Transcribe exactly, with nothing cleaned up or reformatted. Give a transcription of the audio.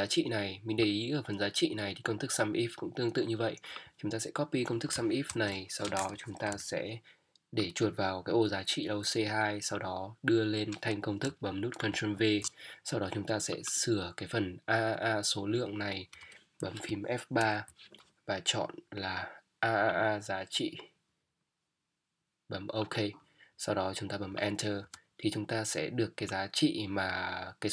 giá trị này, mình để ý ở phần giá trị này thì công thức sum if cũng tương tự như vậy. Chúng ta sẽ copy công thức sum if này, sau đó chúng ta sẽ để chuột vào cái ô giá trị là ô xê hai, sau đó đưa lên thành công thức, bấm nút Ctrl V. Sau đó chúng ta sẽ sửa cái phần a a a số lượng này, bấm phím F ba và chọn là a a a giá trị, bấm OK. Sau đó chúng ta bấm Enter thì chúng ta sẽ được cái giá trị mà cái